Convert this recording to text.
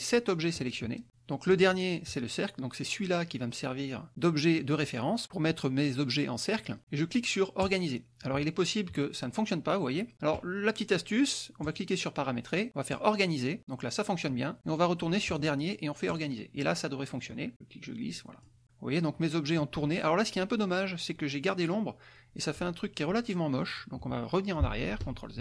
7 objets sélectionnés. Donc le dernier, c'est le cercle, donc c'est celui-là qui va me servir d'objet de référence pour mettre mes objets en cercle, et je clique sur Organiser. Alors il est possible que ça ne fonctionne pas, vous voyez. Alors la petite astuce, on va cliquer sur Paramétrer, on va faire Organiser, donc là ça fonctionne bien, et on va retourner sur Dernier et on fait Organiser. Et là ça devrait fonctionner, je clique, je glisse, voilà. Vous voyez, donc mes objets ont tourné. Alors là, ce qui est un peu dommage, c'est que j'ai gardé l'ombre, et ça fait un truc qui est relativement moche, donc on va revenir en arrière, CTRL Z.